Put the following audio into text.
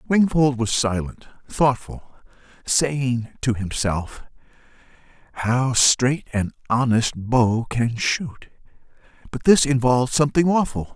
Wingfold was silent, thoughtful, saying to himself, "How straight and honest bow can shoot! But this involves something awful.